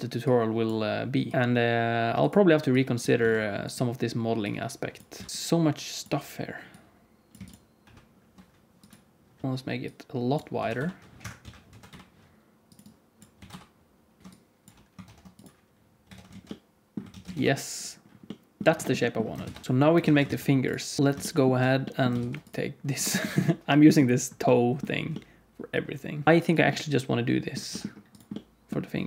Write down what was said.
the tutorial will be. And I'll probably have to reconsider some of this modeling aspect. So much stuff here. Let's make it a lot wider. Yes, that's the shape I wanted. So now we can make the fingers. Let's go ahead and take this. I'm using this toe thing for everything. I think I actually just want to do this for the fingers.